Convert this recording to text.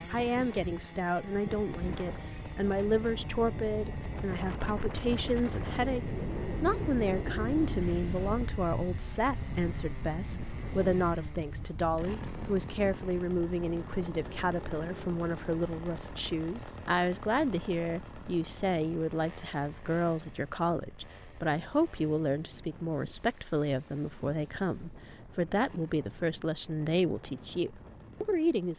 I am getting stout, and I don't like it, and my liver's torpid, and I have palpitations and headache." "Not when they are kind to me and belong to our old set," answered Bess, with a nod of thanks to Dolly, who was carefully removing an inquisitive caterpillar from one of her little russet shoes. "I was glad to hear you say you would like to have girls at your college, but I hope you will learn to speak more respectfully of them before they come, for that will be the first lesson they will teach you." "Reading is